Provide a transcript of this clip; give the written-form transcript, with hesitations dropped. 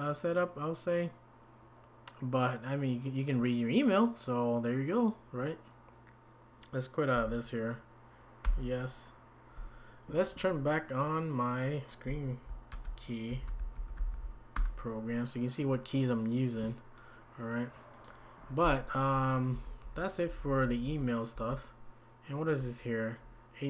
setup, I'll say. But I mean, you can read your email, so there you go, right? Let's quit out of this here. Yes. Let's turn back on my screen key program so you can see what keys I'm using. Alright. But that's it for the email stuff. And what is this here?